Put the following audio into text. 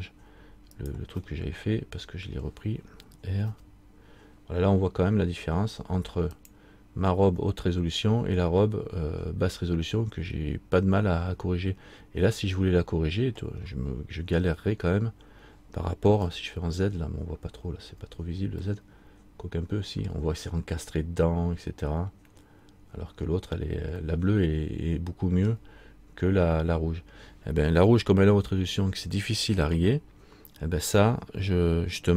le truc que j'avais fait parce que je l'ai repris. R. Voilà, là on voit quand même la différence entre ma robe haute résolution et la robe basse résolution que j'ai pas de mal à corriger. Et là si je voulais la corriger, je galérerais quand même par rapport, si je fais en Z, là on voit pas trop, là c'est pas trop visible le Z, quoique un peu si, on voit que c'est encastré dedans, etc. Alors que l'autre, la bleue est beaucoup mieux que la rouge. Et bien la rouge, comme elle est en haute résolution, que c'est difficile à riguer, et bien ça, justement,